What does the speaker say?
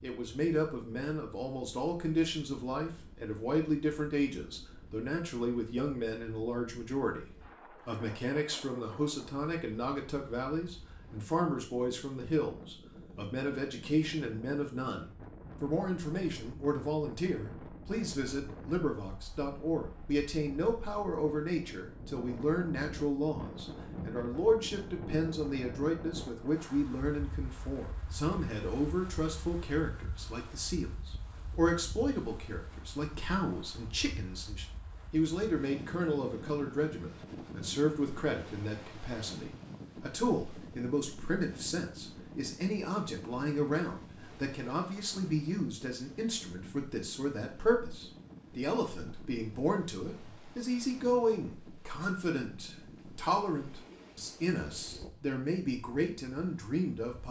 It was made up of men of almost all conditions of life and of widely different ages, though naturally with young men in a large majority. Of mechanics from the Housatonic and Naugatuck valleys, and farmers' boys from the hills. Of men of education and men of none. For more information or to volunteer, please visit LibriVox.org. We attain no power over nature till we learn natural laws, and our lordship depends on the adroitness with which we learn and conform. Some had over-trustful characters, like the seals, or exploitable characters, like cows and chickens. He was later made colonel of a colored regiment, and served with credit in that capacity. A tool, in the most primitive sense, is any object lying around that can obviously be used as an instrument for this or that purpose. The elephant, being born to it, is easygoing, confident, tolerant. In us, there may be great and undreamed of